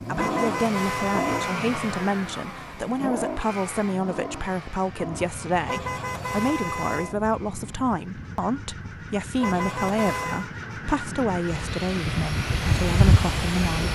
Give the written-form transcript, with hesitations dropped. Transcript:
About Yevgeny Nikolaevich, I hasten to mention that when I was at Pavel Semyonovich Perepalkin's yesterday, I made inquiries without loss of time. Aunt, Yefima Nikolaevna, passed away yesterday evening at 11 o'clock in the night.